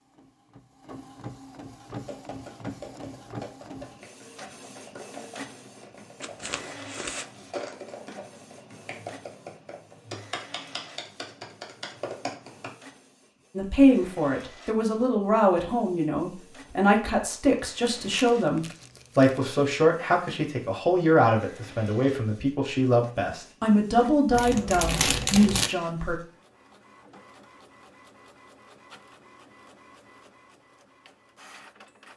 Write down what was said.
The paying for it. There was a little row at home, you know, and I cut sticks just to show them. Life was so short, how could she take a whole year out of it to spend away from the people she loved best? I'm a double-dyed dove, mused John Perkins.